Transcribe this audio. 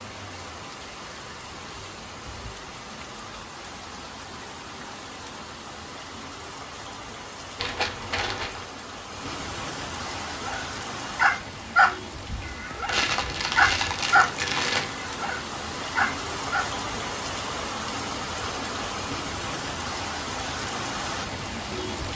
(no speech)